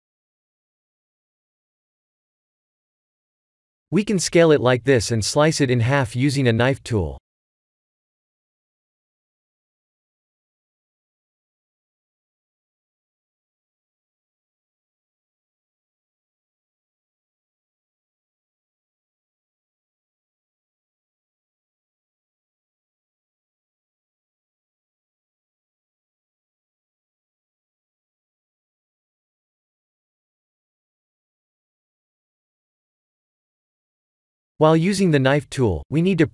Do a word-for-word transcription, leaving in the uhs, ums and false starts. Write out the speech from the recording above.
We can scale it like this and slice it in half using a knife tool. While using the knife tool, we need to